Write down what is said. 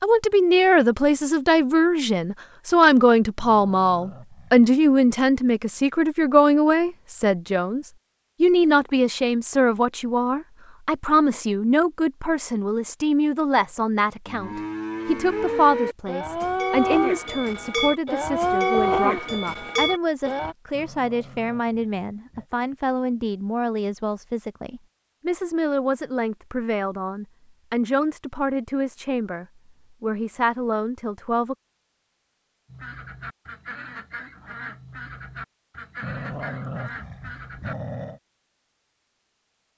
I want to be nearer the places of diversion, so I'm going to Pall Mall." "And do you intend to make a secret of your going away?" said Jones. "You need not be ashamed, sir, of what you are. I promise you no good person will esteem you the less on that account." He took the father's place, and in his turn supported the sister who had brought him up. Evan was a clear-sighted, fair-minded man, a fine fellow indeed, morally as well as physically. Mrs. Miller was at length prevailed on, and Jones departed to his chamber, where he sat alone till 12 o'clock.